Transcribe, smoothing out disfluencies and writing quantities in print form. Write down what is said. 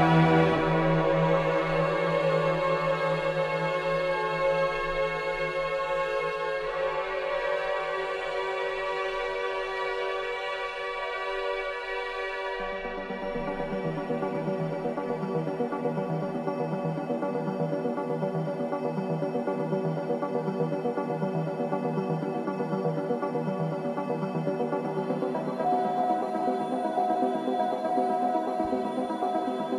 (no speech)